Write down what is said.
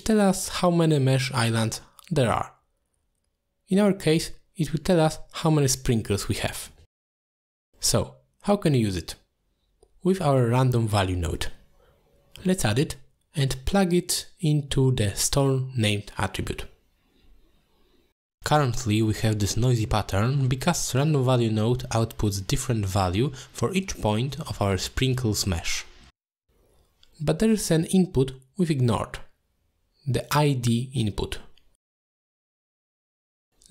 tell us how many mesh islands there are. In our case, it will tell us how many sprinkles we have. So, how can you use it? With our random value node. Let's add it and plug it into the storm named attribute. Currently we have this noisy pattern because random value node outputs different value for each point of our sprinkles mesh. But there is an input we've ignored, the ID input.